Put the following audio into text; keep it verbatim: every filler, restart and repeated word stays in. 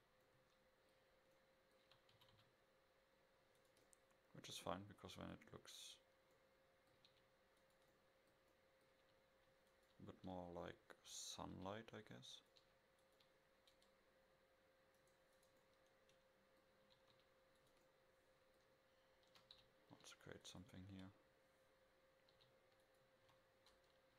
Which is fine, because when it looks a bit more like sunlight, I guess. Let's create something here.